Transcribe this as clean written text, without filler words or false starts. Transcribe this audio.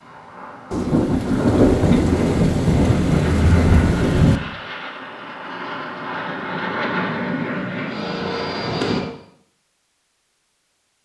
(no speech)